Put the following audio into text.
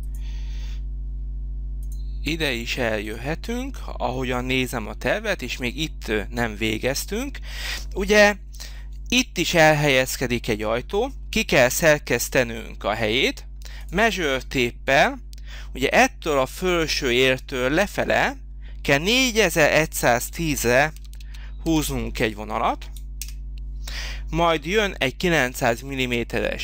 Ide is eljöhetünk, ahogyan nézem a tervet, és még itt nem végeztünk. Ugye itt is elhelyezkedik egy ajtó, ki kell szerkesztenünk a helyét, measure tape-pel, ugye ettől a felső értől lefele kell 4110-re húznunk egy vonalat, majd jön egy 900 mm-es